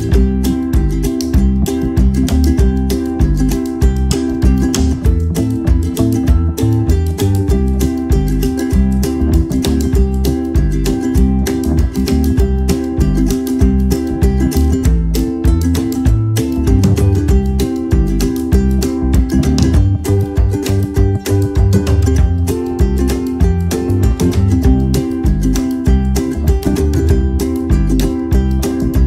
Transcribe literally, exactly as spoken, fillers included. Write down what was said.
(no speech)